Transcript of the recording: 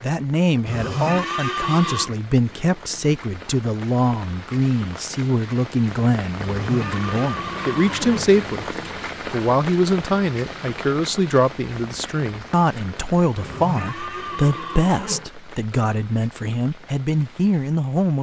That name had all unconsciously been kept sacred to the long, green, seaward-looking glen where he had been born. It reached him safely, but while he was untying it, I carelessly dropped the end of the string. Thought and toiled afar, the best that God had meant for him had been here in the home